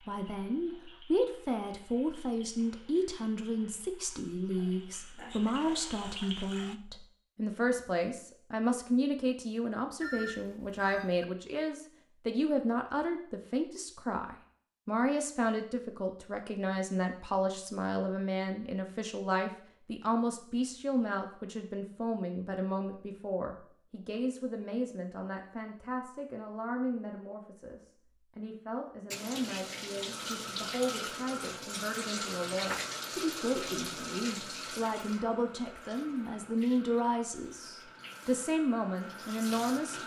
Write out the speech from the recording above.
By then, we had fared 4,860 leagues from our starting point. In the first place, I must communicate to you an observation which I have made, which is that you have not uttered the faintest cry. Marius found it difficult to recognize in that polished smile of a man in official life the almost bestial mouth which had been foaming but a moment before. He gazed with amazement on that fantastic and alarming metamorphosis, and he felt as a man might feel who should behold a tiger converted into a lord. Pretty good indeed, so I can double-check them as the need arises. At the same moment, an enormous,